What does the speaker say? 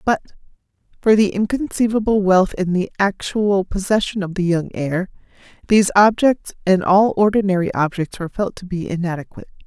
But for the inconceivable wealth in the actual possession of the young heir, these objects and all ordinary objects were felt to be inadequate.